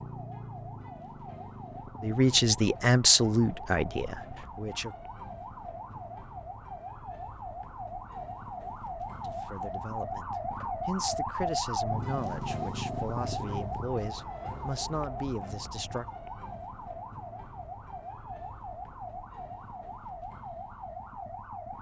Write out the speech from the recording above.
He reaches the absolute idea, which further development. Hence the criticism of knowledge, which philosophy employs, must not be of this destructive.